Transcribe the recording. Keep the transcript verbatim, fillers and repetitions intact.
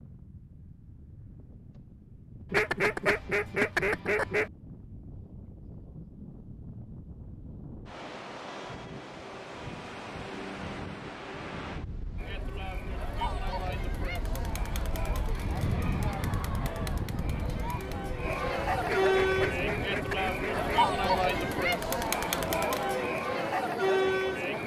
(no speech)